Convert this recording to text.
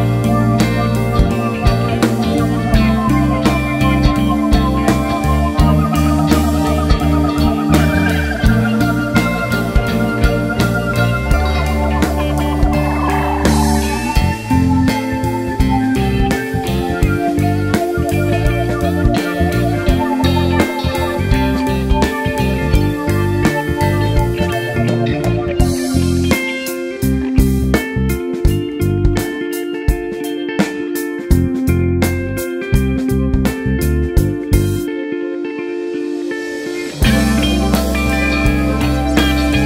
(no speech)